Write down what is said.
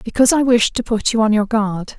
because I wished to put you on your guard.